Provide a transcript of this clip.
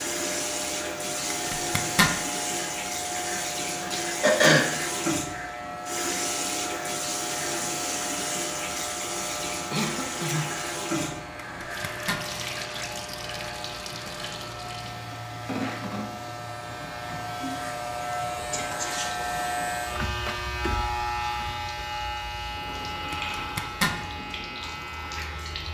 (no speech)